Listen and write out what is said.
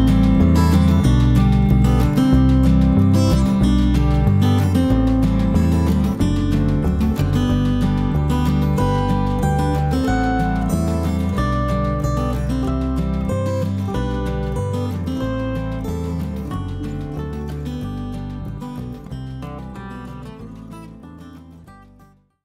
(no speech)